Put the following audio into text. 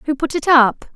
Who put it up?